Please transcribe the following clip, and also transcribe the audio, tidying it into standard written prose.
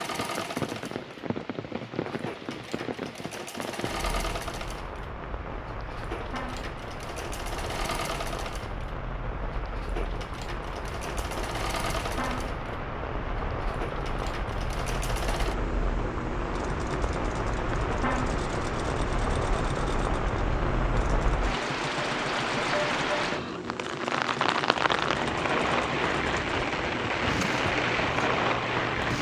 (no speech)